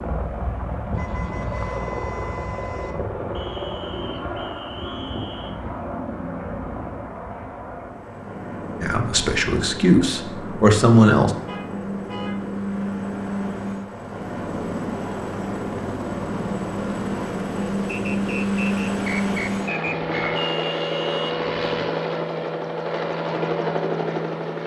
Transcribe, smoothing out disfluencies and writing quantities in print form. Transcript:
Have a special excuse, or someone else.